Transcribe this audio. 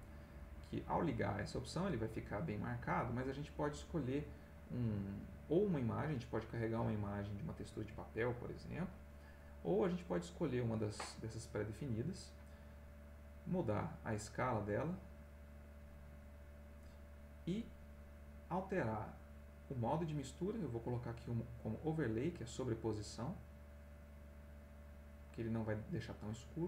que ao ligar essa opção ele vai ficar bem marcado, mas a gente pode escolher uma imagem, a gente pode carregar uma imagem de uma textura de papel, por exemplo, ou a gente pode escolher uma dessas pré-definidas, mudar a escala dela e alterar o modo de mistura. Eu vou colocar aqui como overlay, que é sobreposição, que ele não vai deixar tão escuro.